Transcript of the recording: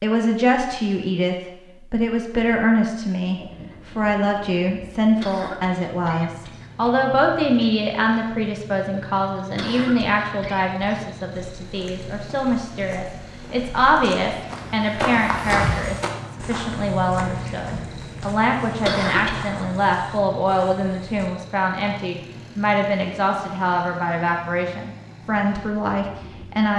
It was a jest to you, Edith, but it was bitter earnest to me, for I loved you, sinful as it was. Although both the immediate and the predisposing causes and even the actual diagnosis of this disease are still mysterious, its obvious and apparent character is sufficiently well understood. A lamp which had been accidentally left full of oil within the tomb was found empty. It might have been exhausted, however, by evaporation. Friend through life, and I